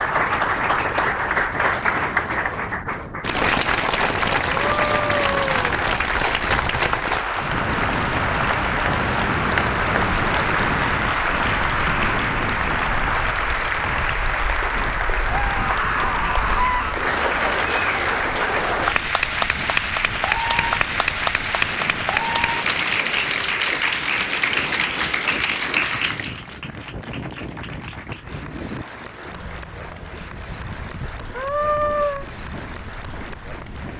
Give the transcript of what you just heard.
(no speech)